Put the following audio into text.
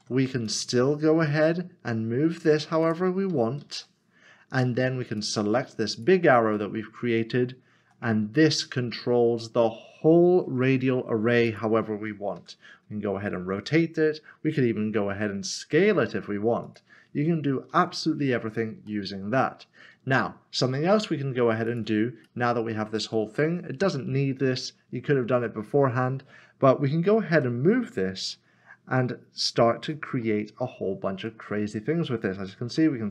We can still go ahead and move this however we want, and then we can select this big arrow that we've created, and this controls the whole radial array however we want. We can go ahead and rotate it. We could even go ahead and scale it if we want. You can do absolutely everything using that. Now, something else we can go ahead and do now that we have this whole thing. It doesn't need this. You could have done it beforehand, but we can go ahead and move this and start to create a whole bunch of crazy things with this. As you can see, we can